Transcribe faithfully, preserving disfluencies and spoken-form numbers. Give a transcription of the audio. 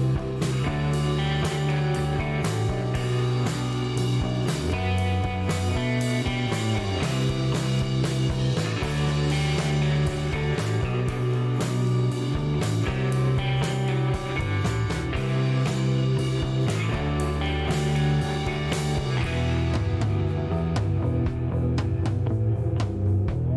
(no speech)